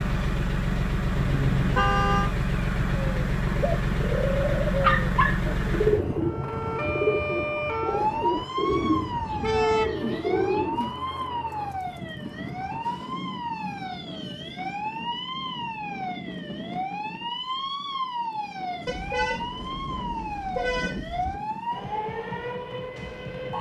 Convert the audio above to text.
(no speech)